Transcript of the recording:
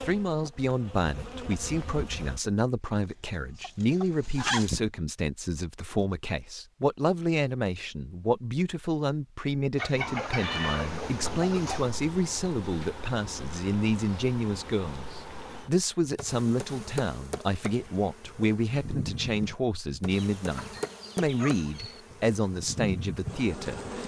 3 miles beyond Barnet, we see approaching us another private carriage, nearly repeating the circumstances of the former case. What lovely animation, what beautiful unpremeditated pantomime, explaining to us every syllable that passes in these ingenuous girls. This was at some little town, I forget what, where we happened to change horses near midnight. You may read, as on the stage of a theatre,